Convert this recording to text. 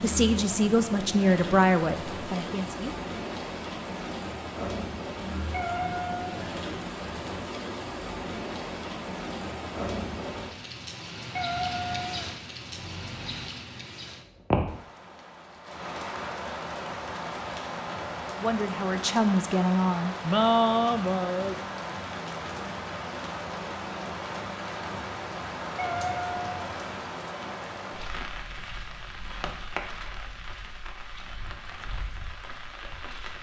The sage you see goes much nearer to Briarwood, but I fancy you. Wondered how her chum was getting on. Mama.